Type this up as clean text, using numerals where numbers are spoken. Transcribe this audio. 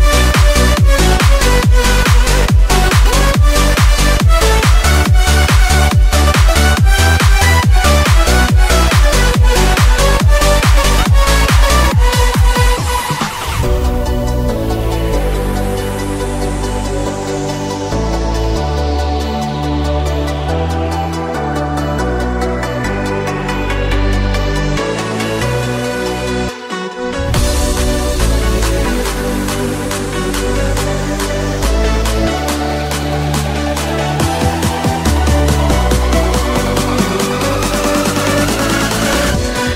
(no speech)